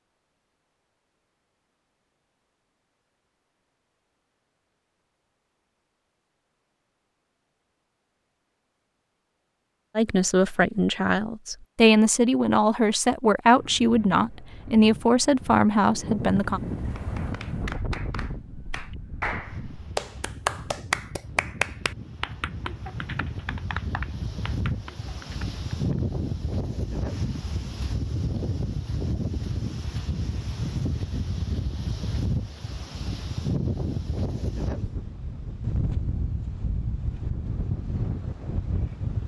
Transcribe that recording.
likeness of a frightened child. Day in the city when all her set were out she would not, in the aforesaid farmhouse had been the